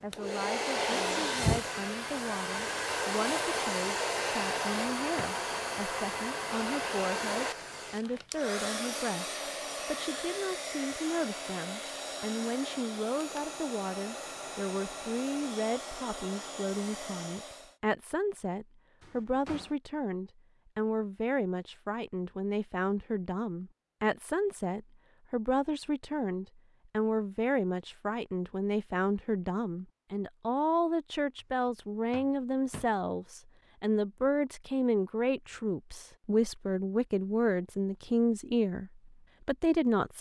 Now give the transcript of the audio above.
As Eliza dipped her head under the water, one of the toads sat on her hair, a second on her forehead, and a third on her breast, but she did not seem to notice them, and when she rose out of the water, there were 3 red poppies floating upon it. At sunset, her brothers returned, and were very much frightened when they found her dumb. At sunset, her brothers returned, and were very much frightened when they found her dumb. And all the church bells rang of themselves, and the birds came in great troops, whispered wicked words in the king's ear. But they did not